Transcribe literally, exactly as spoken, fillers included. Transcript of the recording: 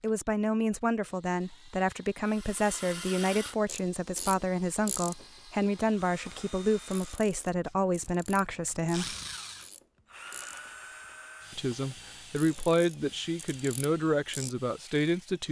It was by no means wonderful, then, that after becoming possessor of the united fortunes of his father and his uncle, Henry Dunbar should keep aloof from a place that had always been obnoxious to him. Chisholm had replied that she could give no directions about state institutions